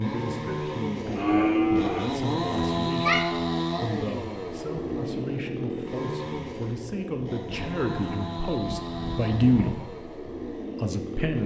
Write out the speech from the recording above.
On the self-isolation of folks for the sake of the charity imposed by duty. As a parent,